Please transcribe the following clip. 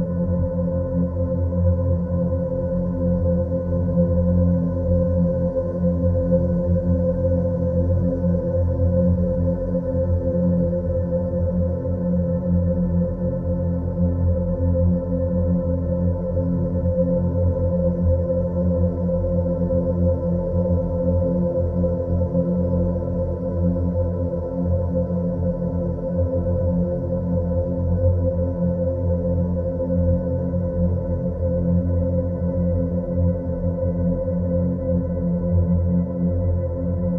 (no speech)